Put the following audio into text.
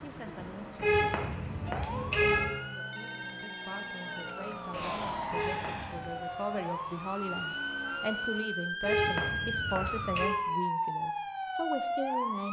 He sent a note the king to take part in the great campaigns projected for the recovery of the Holy Land and to lead in person his forces against the infidels. So we still remain